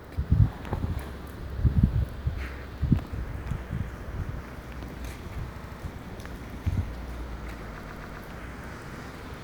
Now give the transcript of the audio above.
(no speech)